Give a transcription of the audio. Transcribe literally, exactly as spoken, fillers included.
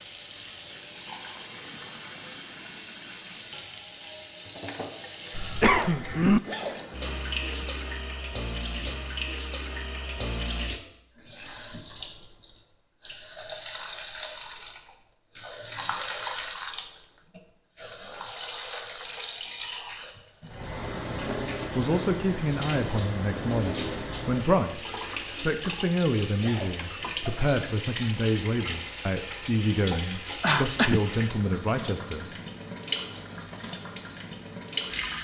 Was also keeping an eye upon him the next morning, when Bryce, breakfasting earlier than usual, prepared for the second day's labour at easygoing, gossipy old gentleman of Wrychester,